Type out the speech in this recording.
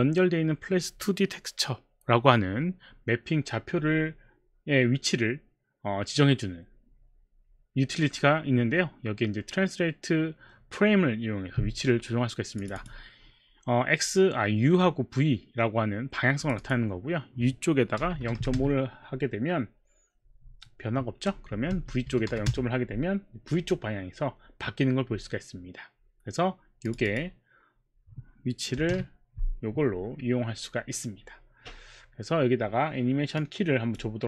연결되어 있는 플래시2D 텍스처라고 하는 매핑 좌표의 위치를 지정해주는 유틸리티가 있는데요. 여기에 이제 트랜스레이트 프레임을 이용해서 위치를 조정할 수가 있습니다. U하고 V라고 하는 방향성을 나타내는 거고요. U 쪽에다가 0.5를 하게 되면 변화가 없죠. 그러면 V 쪽에다 0.1을 하게 되면 V 쪽 방향에서 바뀌는 걸 볼 수가 있습니다. 그래서 이게 위치를 이걸로 이용할 수가 있습니다. 그래서 여기다가 애니메이션 키를 한번 줘보도록